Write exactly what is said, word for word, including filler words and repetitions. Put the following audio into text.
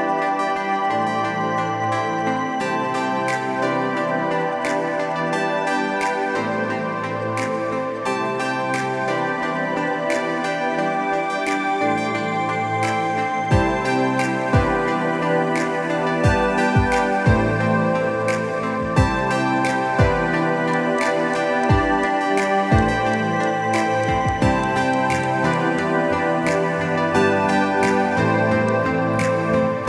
(no speech)